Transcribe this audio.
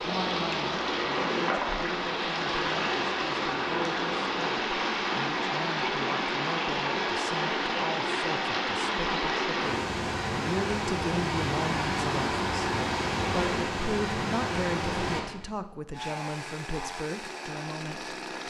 But it proved not very difficult to talk with a gentleman from Pittsburgh for a moment.